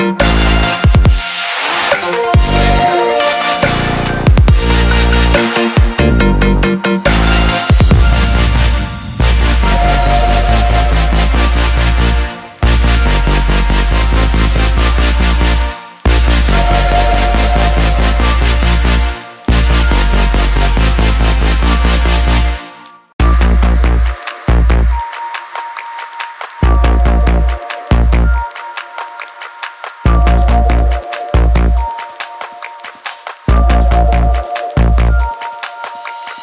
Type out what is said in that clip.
(no speech)